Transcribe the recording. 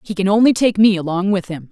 He can only take me along with him.